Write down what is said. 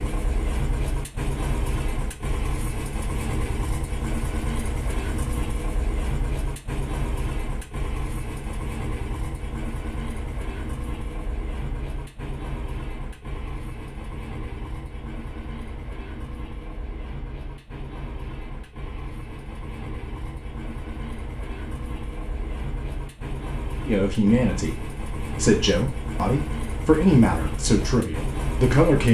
Of humanity, said Joe, for any matter so trivial. The color came